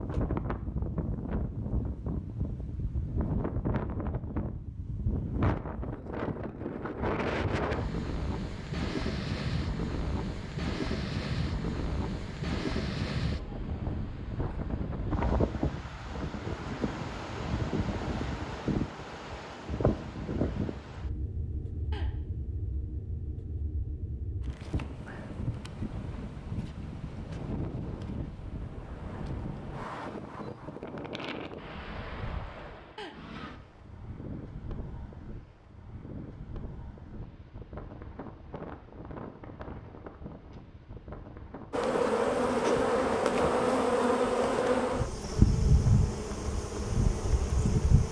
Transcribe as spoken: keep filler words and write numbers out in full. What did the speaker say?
(no speech)